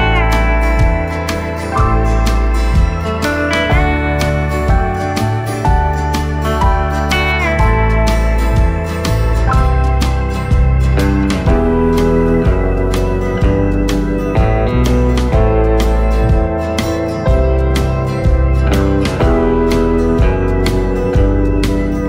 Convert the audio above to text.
(no speech)